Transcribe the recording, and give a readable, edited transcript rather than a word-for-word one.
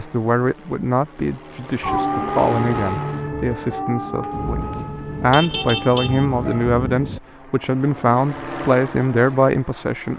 As to where it would not be judicious to call him again, the assistance of Blink, and, by telling him of the new evidence which had been found, place him thereby in possession